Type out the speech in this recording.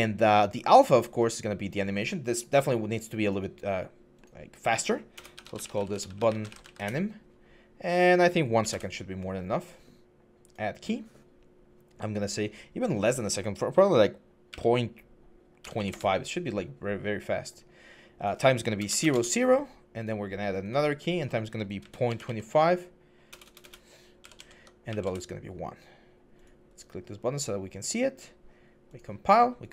And the alpha, of course, is going to be the animation. This definitely needs to be a little bit like faster. So let's call this button anim. And I think 1 second should be more than enough. Add key. I'm going to say even less than a second, probably like 0.25. It should be like very, very fast. Time is going to be 0, 0. And then we're going to add another key. And time is going to be 0.25. And the value is going to be 1. Let's click this button so that we can see it. We compile.